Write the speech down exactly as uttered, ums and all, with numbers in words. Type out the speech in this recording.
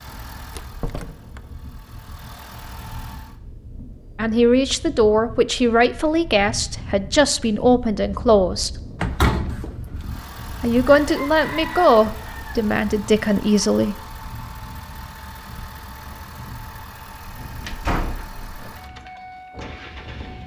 And he reached the door, which he rightfully guessed had just been opened and closed. "Are you going to let me go?" demanded Dick uneasily.